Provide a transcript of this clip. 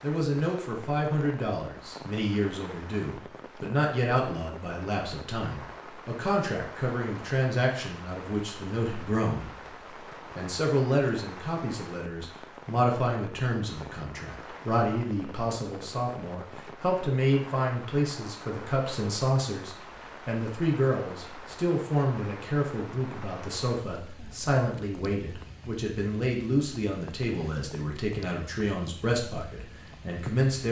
There was a note for $500, many years overdue, but not yet outlawed by lapse of time. A contract covering the transaction out of which the note had grown, and several letters and copies of letters modifying the terms of the contract. Roddy, the possible sophomore, helped a maid find places for the cups and saucers, and the three girls, still formed in a careful group about the sofa, silently waited, which had been laid loosely on the table as they were taken out of Tryon's breast pocket, and commenced their